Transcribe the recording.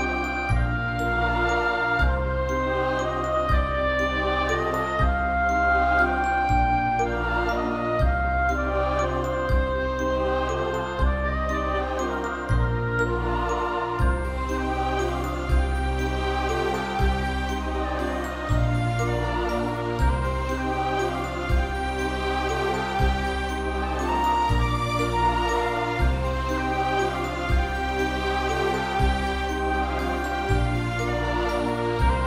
(no speech)